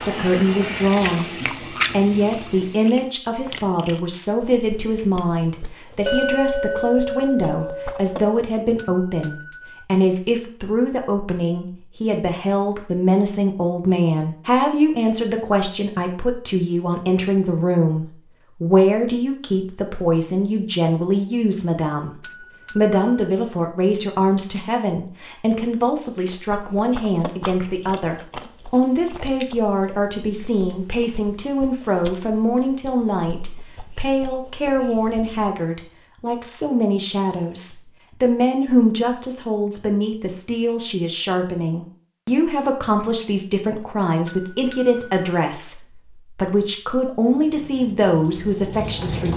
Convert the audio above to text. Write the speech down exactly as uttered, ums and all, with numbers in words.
The curtain was drawn, and yet the image of his father was so vivid to his mind that he addressed the closed window as though it had been open, and as if through the opening he had beheld the menacing old man. "Have you answered the question I put to you on entering the room? Where do you keep the poison you generally use, madame?" Madame de Villefort raised her arms to heaven and convulsively struck one hand against the other. On this paved yard are to be seen, pacing to and fro from morning till night, pale, careworn, and haggard, like so many shadows, the men whom justice holds beneath the steel she is sharpening. You have accomplished these different crimes with impudent address, but which could only deceive those whose affections for